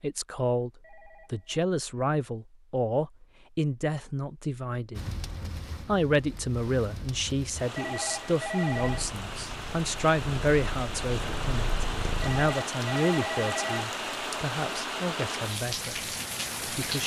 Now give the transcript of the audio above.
It's called The Jealous Rival, or In Death Not Divided. I read it to Marilla and she said it was stuff and nonsense. I'm striving very hard to overcome it, and now that I'm nearly 13, perhaps I'll get on better. Because